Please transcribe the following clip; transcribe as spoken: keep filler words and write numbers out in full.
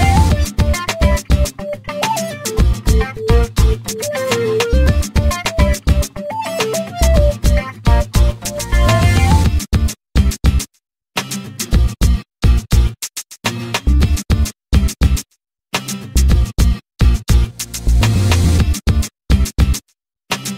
(no speech)